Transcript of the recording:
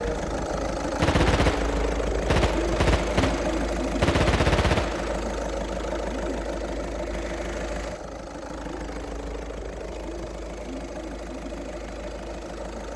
(no speech)